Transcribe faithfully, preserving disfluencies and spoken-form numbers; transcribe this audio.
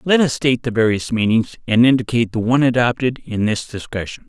Let us state the various meanings and indicate the one adopted in this discussion.